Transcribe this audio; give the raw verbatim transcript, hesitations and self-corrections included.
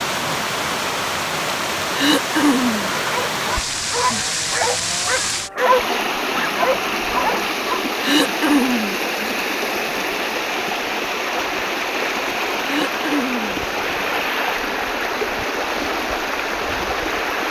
(no speech)